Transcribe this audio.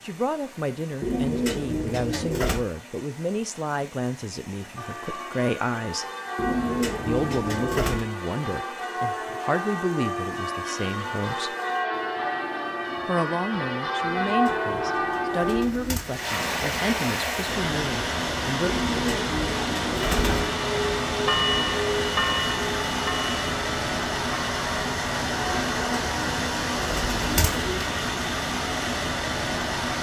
She brought up my dinner and tea without a single word, but with many sly glances at me through her quick gray eyes. The old woman looked at him in wonder, and could hardly believe that it was the same horse. For a long moment she remained thus, studying her reflection as Antinous kissed her kneeling and wrote to her.